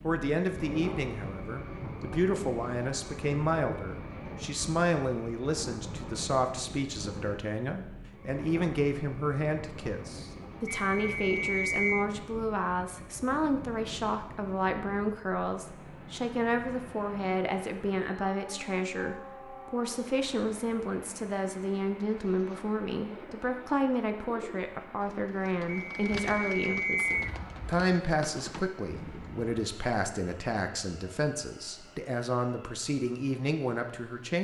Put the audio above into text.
Toward the end of the evening, however, the beautiful lioness became milder. She smilingly listened to the soft speeches of D'Artagnan, and even gave him her hand to kiss. The tiny features and large blue eyes, smiling through a shock of light brown curls, shaken over the forehead as it bent above its treasure, bore sufficient resemblance to those of the young gentleman before me to proclaim it a portrait of Arthur Graham in his early infancy. Time passes quickly when it is passed in attacks and defenses. As on the preceding evening, went up to her chamber.